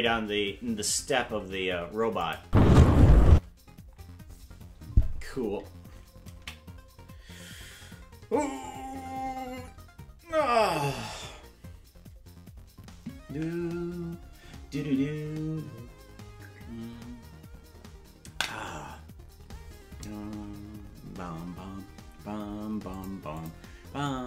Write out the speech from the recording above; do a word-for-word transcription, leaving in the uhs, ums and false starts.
on the the step of the uh, robot. Cool. Ooh. Oh. Do do do do. Mm. Ah. Um, bum bum bum bum bum bum.